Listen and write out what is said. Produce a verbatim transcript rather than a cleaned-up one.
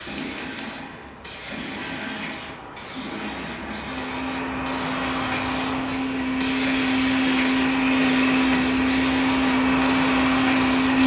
(no speech)